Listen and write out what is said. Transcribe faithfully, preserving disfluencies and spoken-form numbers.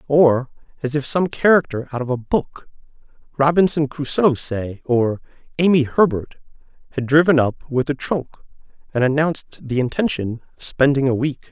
or as if some character out of a book, Robinson Crusoe, say, or Amy Herbert, had driven up with a trunk and announced the intention of spending a week